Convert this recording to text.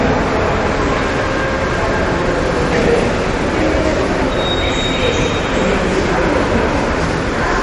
(no speech)